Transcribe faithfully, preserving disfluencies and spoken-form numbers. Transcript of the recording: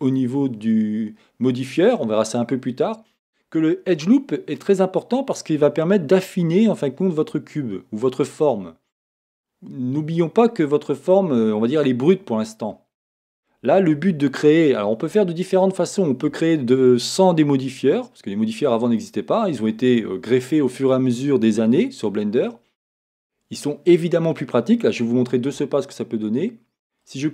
au niveau du modifieur, on verra ça un peu plus tard, que le edge loop est très important parce qu'il va permettre d'affiner en fin de compte votre cube ou votre forme. N'oublions pas que votre forme, on va dire, elle est brute pour l'instant. Là, le but de créer, alors on peut faire de différentes façons. On peut créer de, sans des modifieurs, parce que les modifieurs avant n'existaient pas. Ils ont été greffés au fur et à mesure des années sur Blender. Ils sont évidemment plus pratiques. Là, je vais vous montrer de ce pas ce que ça peut donner. Si je